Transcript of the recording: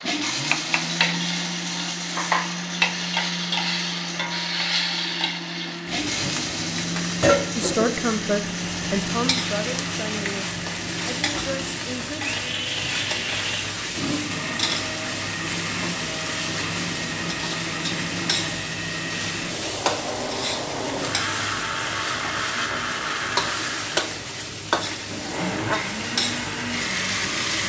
Restored comfort, and Tom's brotherly friendliness had been reversed in good